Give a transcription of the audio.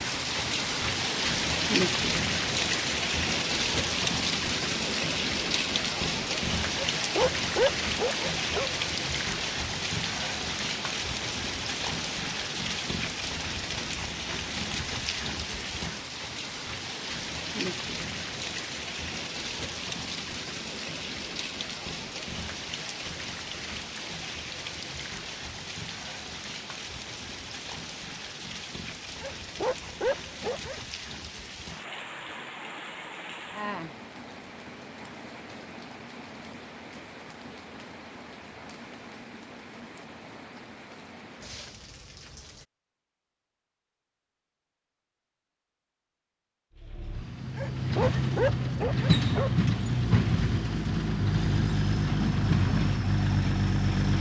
(no speech)